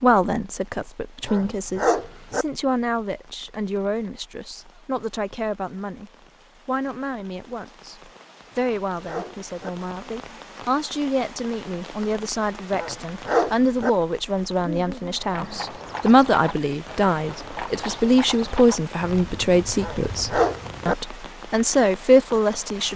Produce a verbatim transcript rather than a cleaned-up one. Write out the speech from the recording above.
"Well then," said Cuthbert between kisses, "since you are now rich, and your own mistress, not that I care about the money, why not marry me at once?" "Very well then," he said more mildly, "ask Juliet to meet me on the other side of Rexton, under the wall which runs around the unfinished house." The mother, I believe, died. It was believed she was poisoned for having betrayed secrets. And so, fearful lest he should